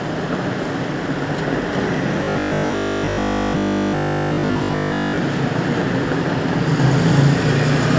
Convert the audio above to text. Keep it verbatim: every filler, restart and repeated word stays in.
(no speech)